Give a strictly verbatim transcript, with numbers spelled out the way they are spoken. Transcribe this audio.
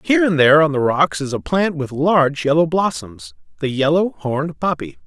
Here and there on the rocks is a plant with large yellow blossoms, the yellow horned poppy.